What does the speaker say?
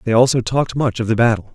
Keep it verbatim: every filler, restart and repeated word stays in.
They also talked much of the battle.